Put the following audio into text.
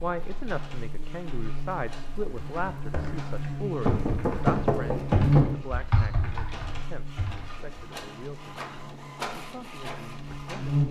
Why, it's enough to make a kangaroo's sides split with laughter to see such foolery. That's friend. The black acted in contempt and expected a real thing. He thought he was being pretended.